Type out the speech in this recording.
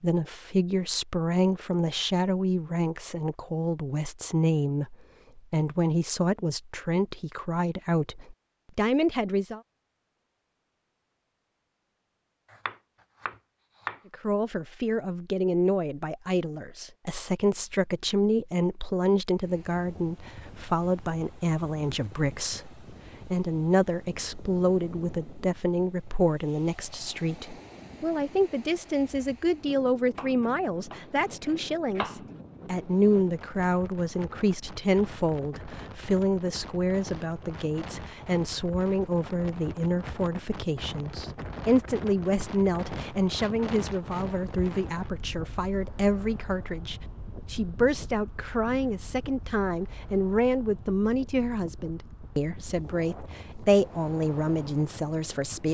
Then a figure sprang from the shadowy ranks and called West's name, and when he saw it was Trent he cried out. Diamond had resolved to crawl for fear of getting annoyed by idlers. A second struck a chimney and plunged into the garden, followed by an avalanche of bricks, and another exploded with a deafening report in the next street. Well, I think the distance is a good deal over 3 miles. That's 2 shillings. At noon the crowd was increased tenfold, filling the squares about the gates and swarming over the inner fortifications. Instantly West knelt and, shoving his revolver through the aperture, fired every cartridge. She burst out crying a second time and ran with the money to her husband. "Here," said Braith, "they only rummage in cellars for spears.